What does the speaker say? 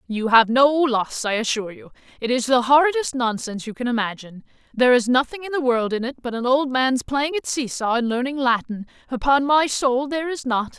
You have no loss, I assure you. It is the horridest nonsense you can imagine. There is nothing in the world in it but an old man's playing at seesaw and learning Latin. Upon my soul, there is not.